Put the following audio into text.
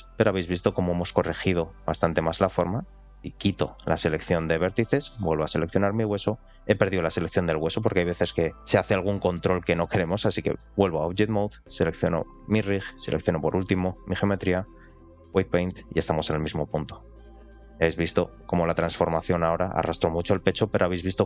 pero habéis visto cómo hemos corregido bastante más la forma. Y quito la selección de vértices, vuelvo a seleccionar mi hueso, he perdido la selección del hueso porque hay veces que se hace algún control que no queremos, así que vuelvo a Object Mode, selecciono mi rig, selecciono por último mi geometría, Weight Paint y estamos en el mismo punto. Habéis visto cómo la transformación ahora arrastró mucho el pecho, pero habéis visto